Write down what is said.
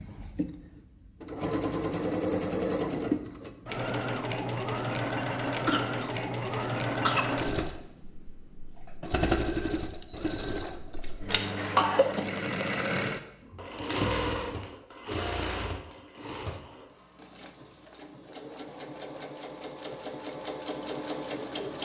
(no speech)